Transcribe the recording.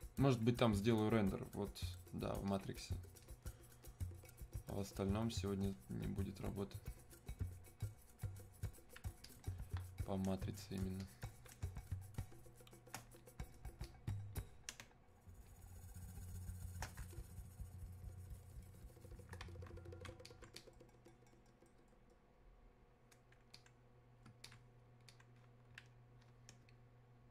Может быть, там сделаю рендер. Вот, да, в матриксе. А в остальном сегодня не будет работы. По матрице именно.